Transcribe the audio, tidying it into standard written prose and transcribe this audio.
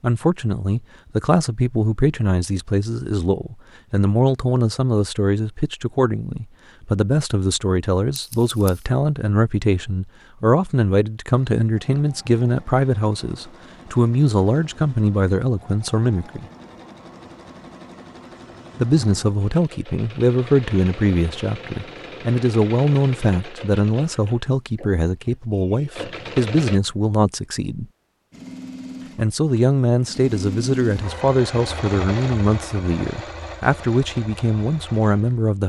Unfortunately, the class of people who patronize these places is low, and the moral tone of some of the stories is pitched accordingly. But the best of the storytellers, those who have talent and reputation, are often invited to come to entertainments given at private houses, to amuse a large company by their eloquence or mimicry. The business of hotel keeping we have referred to in a previous chapter, and it is a well-known fact that unless a hotel keeper has a capable wife, his business will not succeed. And so the young man stayed as a visitor at his father's house for the remaining months of the year, after which he became once more a member of the